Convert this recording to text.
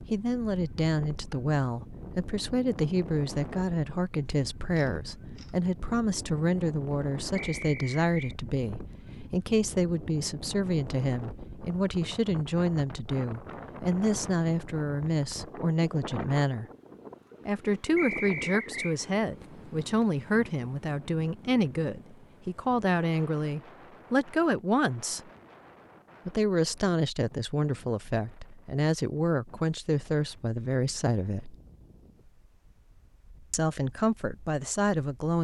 He then let it down into the well, and persuaded the Hebrews that God had hearkened to his prayers, and had promised to render the water such as they desired it to be, in case they would be subservient to him in what he should enjoin them to do, and this not after a remiss or negligent manner. After 2 or 3 jerks to his head, which only hurt him without doing any good, he called out angrily, "Let go at once!" But they were astonished at this wonderful effect, and as it were quenched their thirst by the very sight of it. Self in comfort by the side of a glowing